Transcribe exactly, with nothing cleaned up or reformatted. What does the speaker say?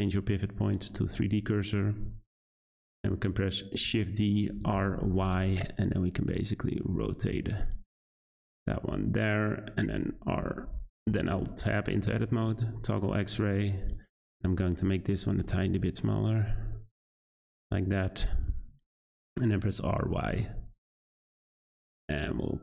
Change your pivot point to three D cursor. And we can press Shift D, R, Y, and then we can basically rotate that one there, and then R. Then I'll tap into edit mode, toggle X-ray. I'm going to make this one a tiny bit smaller, like that. And then press R, Y. And we'll